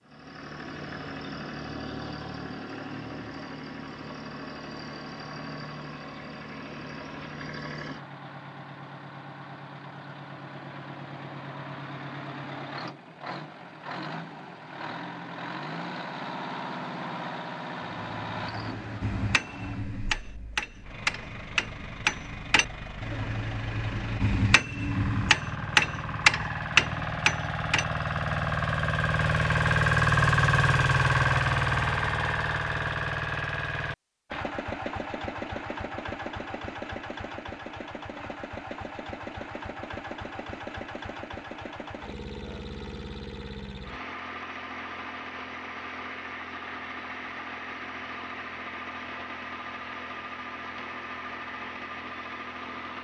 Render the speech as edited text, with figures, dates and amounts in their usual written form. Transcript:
(no speech)